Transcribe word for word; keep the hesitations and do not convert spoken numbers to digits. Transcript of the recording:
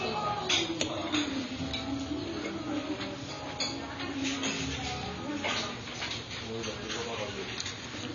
(no speech)